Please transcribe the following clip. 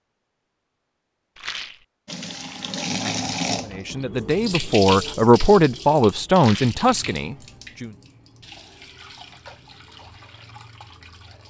That the day before a reported fall of stones in Tuscany, June